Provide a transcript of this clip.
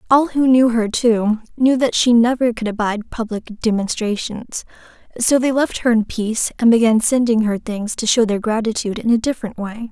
All who knew her, too, knew that she never could abide public demonstrations, so they left her in peace and began sending her things to show their gratitude in a different way.